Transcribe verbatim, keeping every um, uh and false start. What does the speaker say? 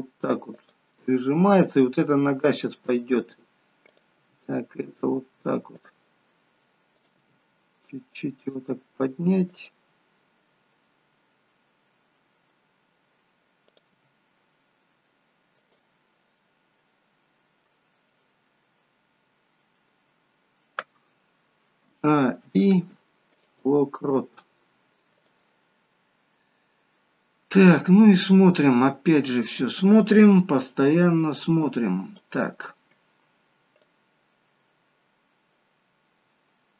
так вот прижимается, и вот эта нога сейчас пойдет. Так, это вот так вот. Чуть-чуть его так поднять. А, и локрот. Так, ну и смотрим, опять же все смотрим, постоянно смотрим. Так.